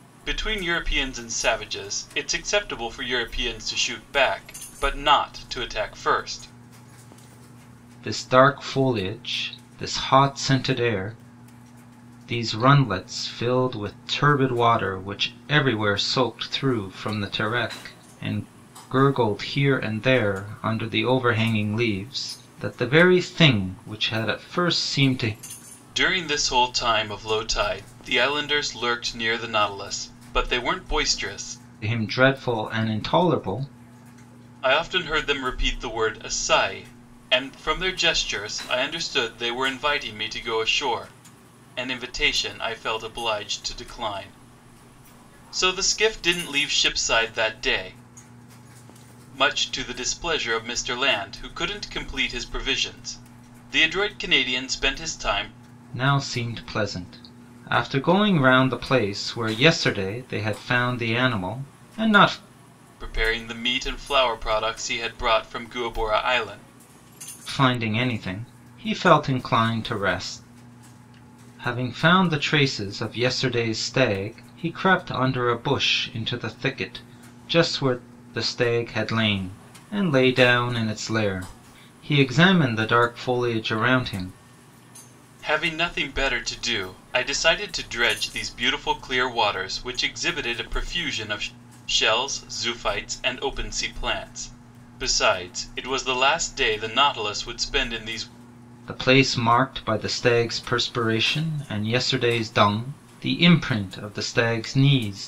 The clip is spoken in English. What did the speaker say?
Between Europeans and savages, it's acceptable for Europeans to shoot back, but not to attack first. This dark foliage, this hot scented air, these runlets filled with turbid water which everywhere soaked through from the Terek and gurgled here and there under the overhanging leaves, that the very thing which had at first seemed to... During this whole time of low tide, the islanders lurked near the Nautilus, but they weren't boisterous. ...him dreadful and intolerable. I often heard them repeat the word Asai, and from their gestures I understood they were inviting me to go ashore, an invitation I felt obliged to decline. So the skiff didn't leave shipside that day, much to the displeasure of Mr. Land, who couldn't complete his provisions. The adroit Canadian spent his time... now seemed pleasant. After going round the place where yesterday they had found the animal, and not preparing the meat and flour products he had brought from Gueboroa Island, finding anything, he felt inclined to rest. Having found the traces of yesterday's stag, he crept under a bush into the thicket, just where the stag had lain, and lay down in its lair. He examined the dark foliage around him. Having nothing better to do, I decided to dredge these beautiful clear waters which exhibited a profusion of shells, zoophytes, and open-sea plants. Besides, it was the last day the Nautilus would spend in these... The place marked by the stag's perspiration and yesterday's dung, the imprint of the stag's knees